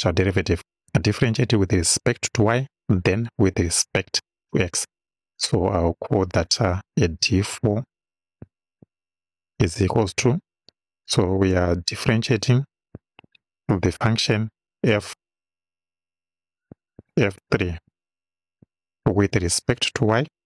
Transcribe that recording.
So our derivative, I differentiate with respect to y, then with respect to x. So I'll call that a d4 is equals to, so we are differentiating the function f3 with respect to y,